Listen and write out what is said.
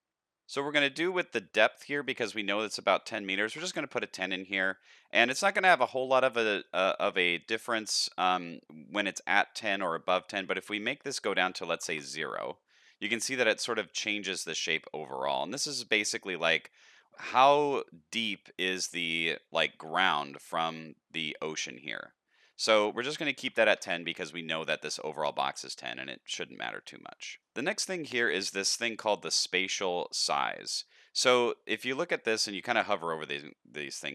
So we're going to do with the depth here, because we know it's about 10 meters. We're just going to put a 10 in here, and it's not going to have a whole lot of a difference when it's at 10 or above 10. But if we make this go down to, let's say, 0, you can see that it sort of changes the shape overall. And this is basically like how deep is the ground from the ocean here. So we're just going to keep that at 10 because we know that this overall box is 10 and it shouldn't matter too much. The next thing here is this thing called the spatial size. So if you look at this and you kind of hover over these things,